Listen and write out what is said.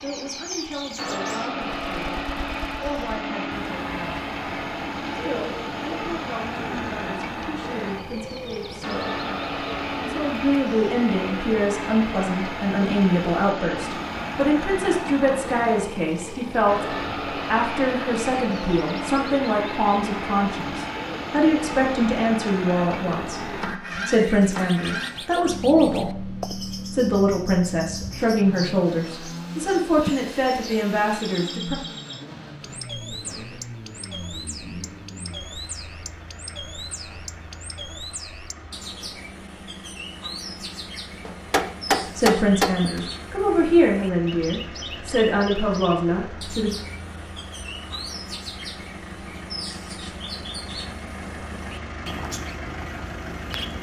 So it was unintelligible. Or why still, so agreeably ending Kira's unpleasant and unamiable outburst. But in Princess Drubetskaya's case, he felt, after her second appeal, something like qualms of conscience. How do you expect him to answer you all at once? Said Prince Andrew. That was horrible, said the little princess, shrugging her shoulders. This unfortunate fete of the ambassadors said Prince Andrew. Come over here, Helen dear, said Anna Pavlovna to the